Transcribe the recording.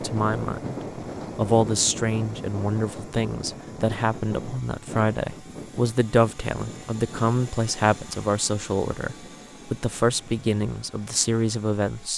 to my mind of all the strange and wonderful things that happened upon that Friday was the dovetailing of the commonplace habits of our social order with the first beginnings of the series of events